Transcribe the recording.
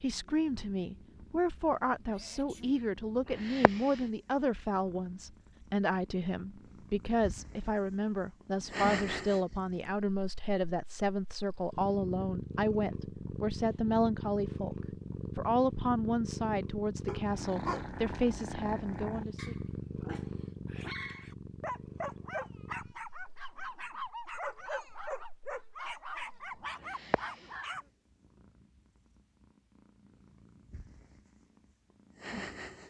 He screamed to me, "Wherefore art thou so eager to look at me more than the other foul ones?" And I to him, "Because, if I remember, thus farther still upon the outermost head of that 7th circle all alone, I went, where sat the melancholy folk. For all upon one side towards the castle, their faces have and go unto sleep."